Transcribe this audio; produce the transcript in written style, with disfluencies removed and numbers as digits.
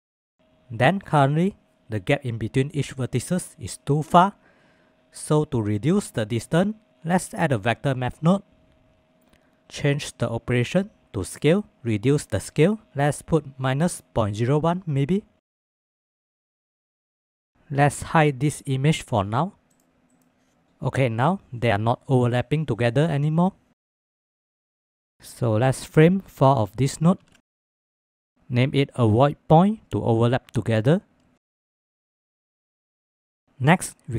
Then currently, the gap in between each vertices is too far. So to reduce the distance, let's add a vector math node. Change the operation to scale, reduce the scale. Let's put minus 0.01 maybe. Let's hide this image for now. Okay, now they are not overlapping together anymore. So let's frame 4 of this node. Name it avoid point to overlap together. Next, we